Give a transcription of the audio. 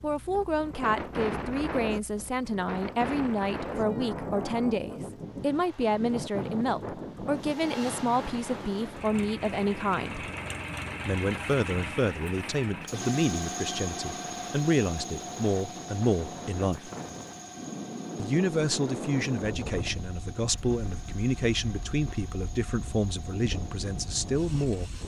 For a full-grown cat, give 3 grains of santonine every night for a week or 10 days. It might be administered in milk, or given in a small piece of beef or meat of any kind. Men went further and further in the attainment of the meaning of Christianity, and realised it more and more in life. The universal diffusion of education and of the gospel and of communication between people of different forms of religion presents a still more